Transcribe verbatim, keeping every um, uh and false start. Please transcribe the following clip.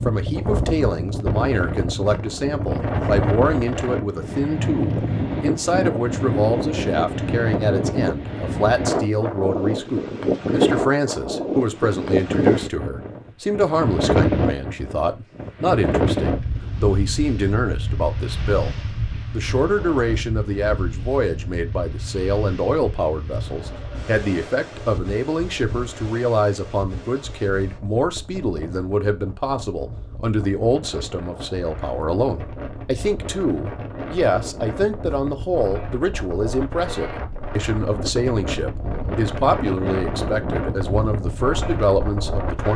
From a heap of tailings, the miner can select a sample by boring into it with a thin tube, inside of which revolves a shaft carrying at its end a flat steel rotary scoop. Mister Francis, who was presently introduced to her, seemed a harmless kind of man, she thought. Not interesting, though he seemed in earnest about this bill. The shorter duration of the average voyage made by the sail and oil-powered vessels had the effect of enabling shippers to realize upon the goods carried more speedily than would have been possible under the old system of sail power alone. I think, too, yes, I think that on the whole, the ritual is impressive. The mission of the sailing ship is popularly expected as one of the first developments of the twentieth